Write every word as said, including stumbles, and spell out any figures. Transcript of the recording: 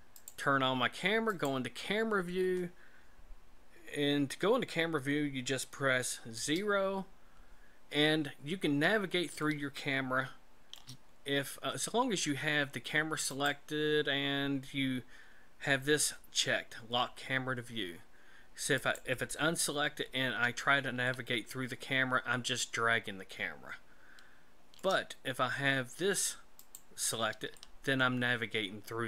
turn on my camera, go into camera view, and to go into camera view you just press zero, and you can navigate through your camera if uh, as long as you have the camera selected and you have this checked, lock camera to view. So if, I, if it's unselected and I try to navigate through the camera, I'm just dragging the camera. But if I have this selected, then I'm navigating through